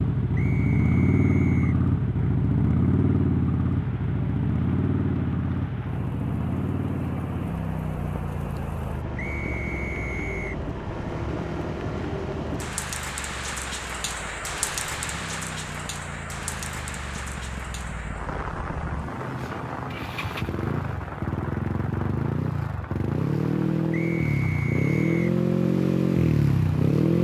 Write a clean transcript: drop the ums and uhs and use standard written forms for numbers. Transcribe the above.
(no speech)